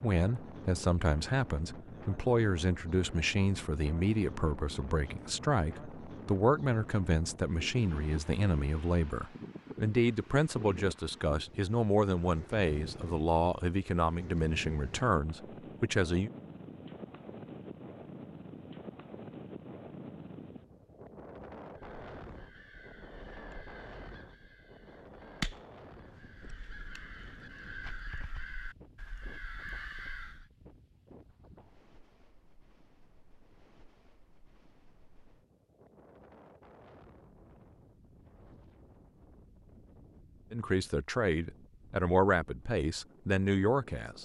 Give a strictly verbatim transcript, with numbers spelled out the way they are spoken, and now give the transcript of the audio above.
When, as sometimes happens, employers introduce machines for the immediate purpose of breaking a strike, the workmen are convinced that machinery is the enemy of labor. Indeed, the principle just discussed is no more than one phase of the law of economic diminishing returns, which has a increase their trade at a more rapid pace than New York has.